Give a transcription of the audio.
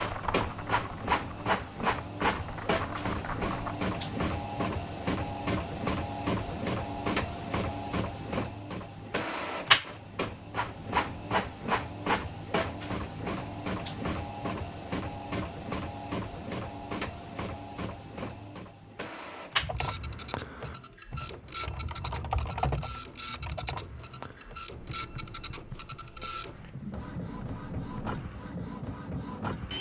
(no speech)